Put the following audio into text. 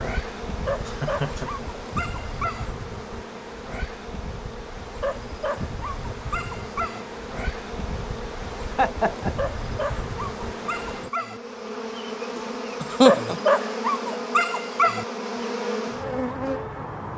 (no speech)